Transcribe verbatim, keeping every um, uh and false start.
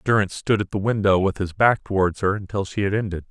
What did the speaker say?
Durrance stood at the window with his back towards her until she had ended.